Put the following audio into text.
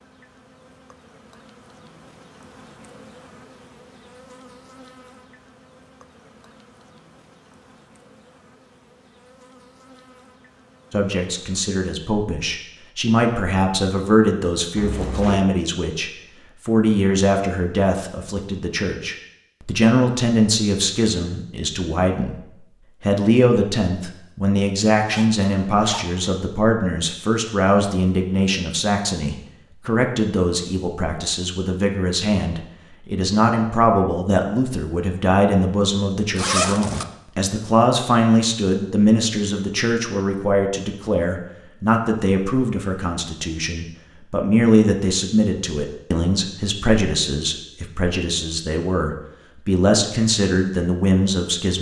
Subjects considered as popish, she might perhaps have averted those fearful calamities which, 40 years after her death, afflicted the Church. The general tendency of schism is to widen. Had Leo X, when the exactions and impostures of the Pardoners first roused the indignation of Saxony, corrected those evil practices with a vigorous hand, it is not improbable that Luther would have died in the bosom of the Church of Rome. As the clause finally stood, the ministers of the Church were required to declare, not that they approved of her constitution, but merely that they submitted to it. His prejudices, if prejudices they were, be less considered than the whims of schism.